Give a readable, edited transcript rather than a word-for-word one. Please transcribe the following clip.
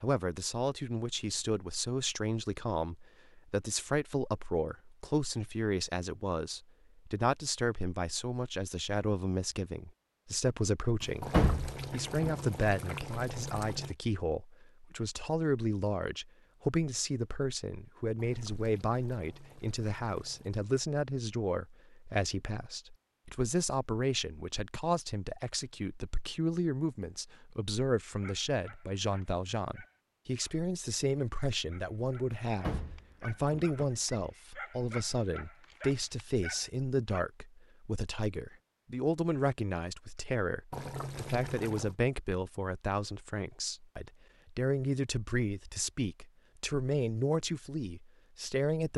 However, the solitude in which he stood was so strangely calm that this frightful uproar, close and furious as it was, did not disturb him by so much as the shadow of a misgiving. The step was approaching. He sprang off the bed and applied his eye to the keyhole, which was tolerably large, hoping to see the person who had made his way by night into the house and had listened at his door as he passed. It was this operation which had caused him to execute the peculiar movements observed from the shed by Jean Valjean. He experienced the same impression that one would have on finding oneself, all of a sudden, face to face in the dark with a tiger. The old woman recognized with terror the fact that it was a bank bill for 1,000 francs. Daring neither to breathe, to speak, to remain, nor to flee, staring at the